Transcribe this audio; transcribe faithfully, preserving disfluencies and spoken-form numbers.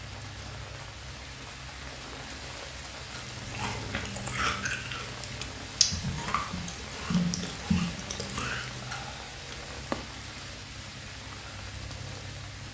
(no speech)